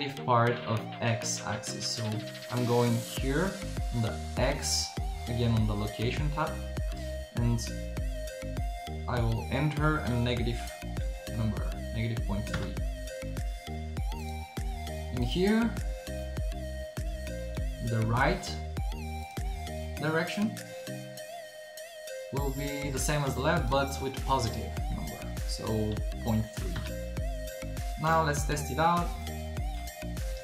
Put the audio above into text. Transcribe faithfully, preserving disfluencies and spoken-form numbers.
part of x-axis. So I'm going here on the x, again on the location tab, and I will enter a negative number, negative zero point three. And here, the right direction will be the same as the left, but with positive number, so zero point three. Now let's test it out.